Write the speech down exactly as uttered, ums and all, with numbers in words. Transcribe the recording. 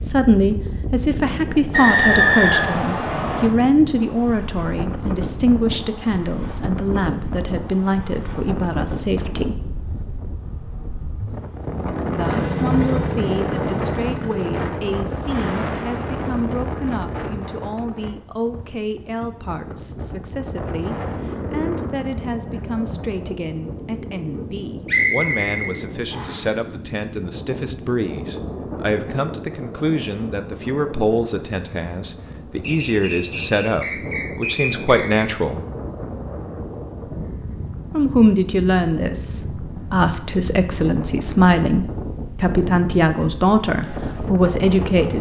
Suddenly, as if a happy thought had occurred to him, he ran to the oratory and extinguished the candles and the lamp that had been lighted for Ibarra's safety. Thus one will see that the straight wave A C has become broken up into all the O K L parts successively, and that it has become straight again at N B. One man was sufficient to set up the tent in the stiffest breeze. I have come to the conclusion that the fewer poles a tent has, the easier it is to set up, which seems quite natural. From whom did you learn this? Asked His Excellency, smiling. Capitan Tiago's daughter, who was educated